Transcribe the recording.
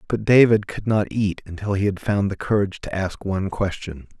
But David could not eat until he had found the courage to ask one question.